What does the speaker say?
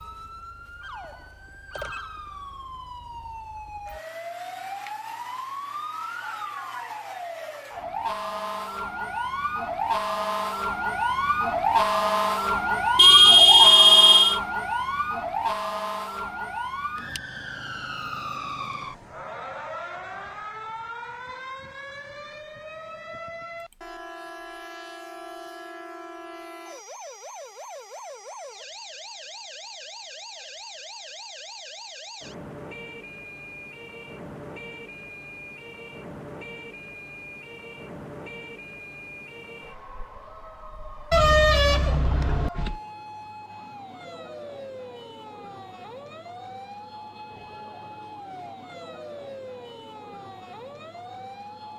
(no speech)